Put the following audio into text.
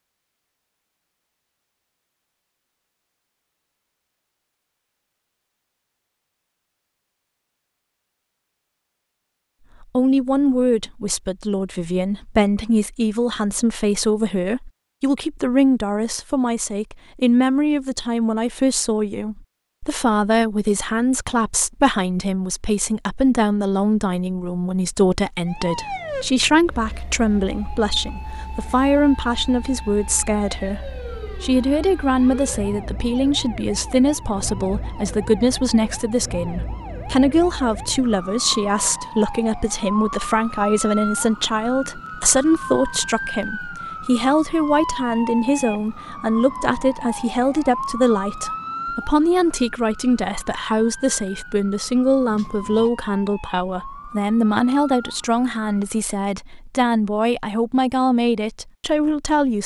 "Only one word," whispered Lord Vivian, bending his evil, handsome face over her. "You will keep the ring, Doris, for my sake, in memory of the time when I first saw you." The father, with his hands clasped behind him, was pacing up and down the long dining room when his daughter entered. She shrank back, trembling, blushing. The fire and passion of his words scared her. She had heard her grandmother say that the peeling should be as thin as possible, as the goodness was next to the skin. "Can a girl have 2 lovers?" she asked, looking up at him with the frank eyes of an innocent child. A sudden thought struck him. He held her white hand in his own and looked at it as he held it up to the light. Upon the antique writing desk that housed the safe burned a single lamp of low candle power. Then the man held out a strong hand as he said, "Dan, boy, I hope my gal made it. I will tell you